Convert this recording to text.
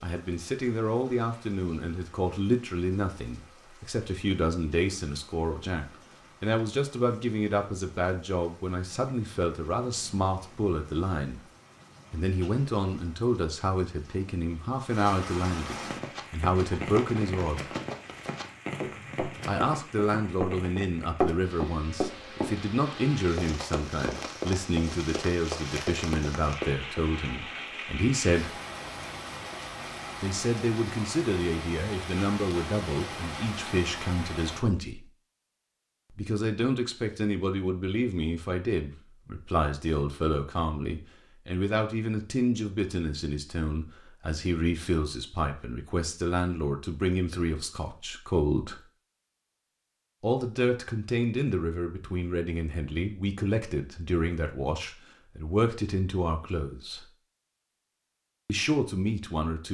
I had been sitting there all the afternoon and had caught literally nothing, except a few dozen dace and a score of jack, and I was just about giving it up as a bad job when I suddenly felt a rather smart pull at the line. And then he went on and told us how it had taken him half an hour to land it, and how it had broken his rod. I asked the landlord of an inn up the river once if it did not injure him sometimes, listening to the tales that the fishermen about there told him, and he said, they said they would consider the idea if the number were doubled and each fish counted as 20. Because I don't expect anybody would believe me if I did, replies the old fellow calmly, and without even a tinge of bitterness in his tone, as he refills his pipe and requests the landlord to bring him 3 of Scotch, cold. All the dirt contained in the river between Reading and Headley we collected during that wash and worked it into our clothes. Be sure to meet 1 or 2